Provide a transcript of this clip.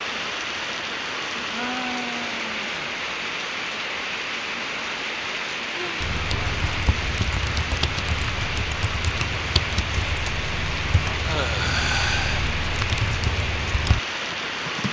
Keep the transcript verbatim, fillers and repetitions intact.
Ah.